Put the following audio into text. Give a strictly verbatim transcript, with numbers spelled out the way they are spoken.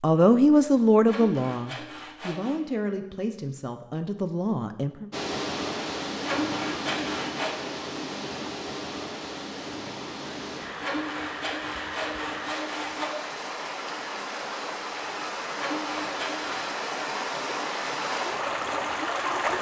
Although he was the Lord of the law, he voluntarily placed himself under the law and permitted